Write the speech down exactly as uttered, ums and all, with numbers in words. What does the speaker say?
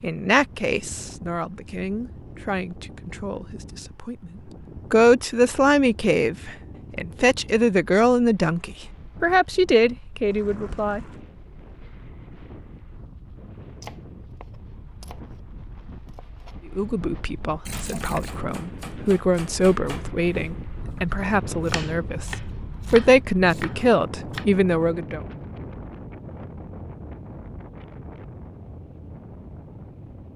In that case, snarled the king, trying to control his disappointment, go to the slimy cave and fetch either the girl and the donkey. Perhaps you did, Katie would reply. The Oogaboo people, said Polychrome, who had grown sober with waiting, and perhaps a little nervous, for they could not be killed, even though Rogadon.